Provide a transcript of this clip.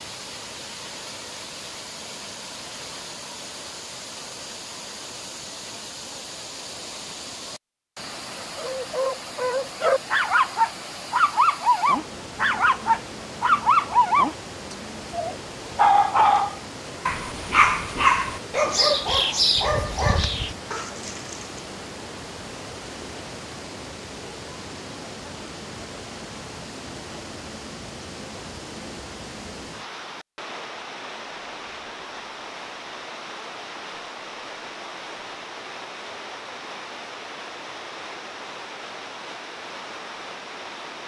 (no speech)